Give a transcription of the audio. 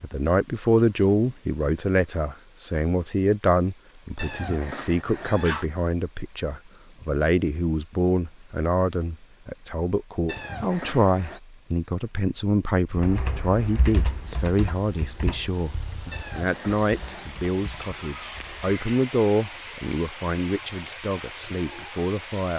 But the night before the duel he wrote a letter, saying what he had done, and put it in a secret cupboard behind a picture of a lady who was born an Arden at Talbot Court. "I'll try." And he got a pencil and paper, and try he did, his very hardest, be sure. And at night, at Bill's cottage, open the door, and you will find Richard's dog asleep before the fire.